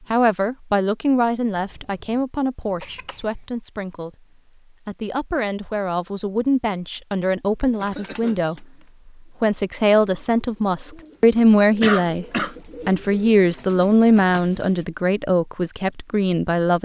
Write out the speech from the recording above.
However, by looking right and left, I came upon a porch, swept and sprinkled, at the upper end whereof was a wooden bench under an open lattice window, whence exhaled a scent of musk. I buried him where he lay, and for years the lonely mound under the great oak was kept green by loving